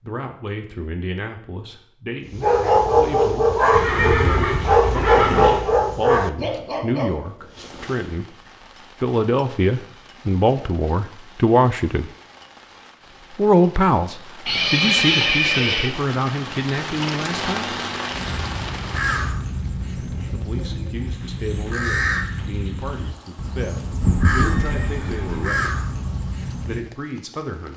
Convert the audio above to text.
The route lay through Indianapolis, Dayton, Cleveland, St. Louis, Albany, New York, Trenton, Philadelphia, and Baltimore to Washington. We're old pals. Did you see the piece in the paper about him kidnapping you last time? The police accused the stablemen of being party to the theft, which I think they were right. But it breeds other hunters.